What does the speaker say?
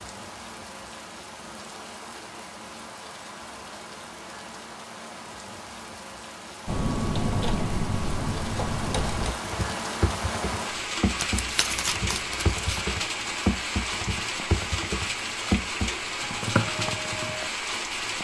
(no speech)